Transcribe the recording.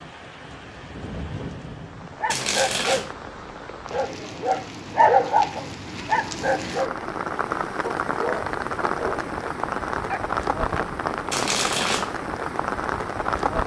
(no speech)